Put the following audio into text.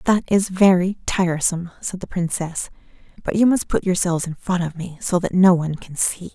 "That is very tiresome," said the princess, "but you must put yourselves in front of me so that no one can see."